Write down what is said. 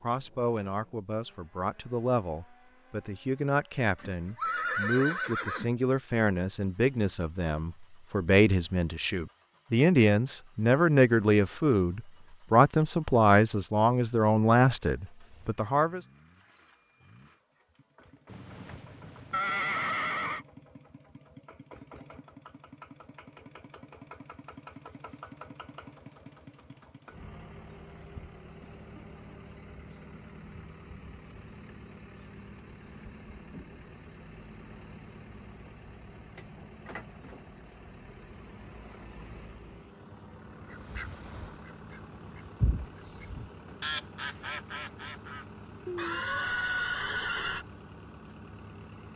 crossbow and arquebus were brought to the level, but the Huguenot captain, moved with the singular fairness and bigness of them, forbade his men to shoot. The Indians, never niggardly of food, brought them supplies as long as their own lasted, but the harvest